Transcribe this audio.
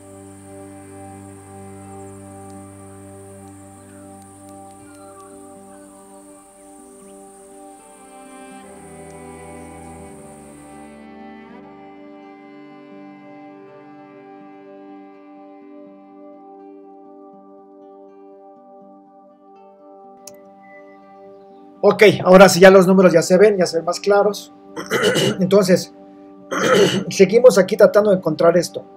Ok, ahora sí ya los números ya se ven más claros. Entonces, seguimos aquí tratando de encontrar esto.